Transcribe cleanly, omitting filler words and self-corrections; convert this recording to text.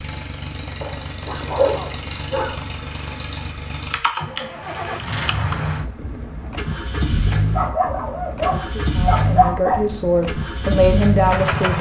He took his hat and then got his sword and laid him down to sleep